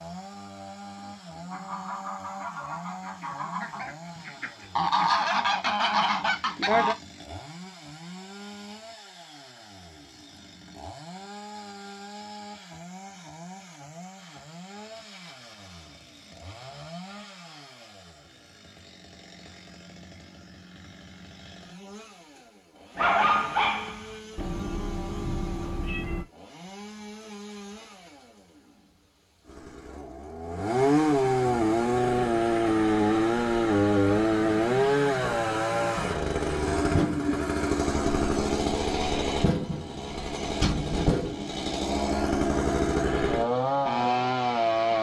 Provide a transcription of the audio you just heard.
(no speech)